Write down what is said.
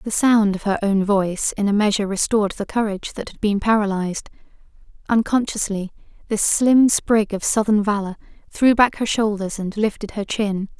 The sound of her own voice in a measure restored the courage that had been paralyzed. Unconsciously, this slim sprig of southern valor threw back her shoulders and lifted her chin.